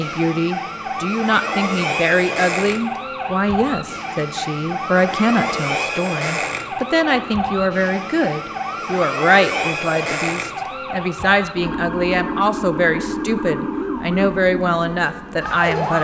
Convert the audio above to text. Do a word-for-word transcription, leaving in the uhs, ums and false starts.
Beauty, do you not think me very ugly?" "Why, yes," said she, "for I cannot tell a story. But then I think you are very good." "You are right," replied the Beast, "and besides being ugly, I am also very stupid. I know very well enough that I am but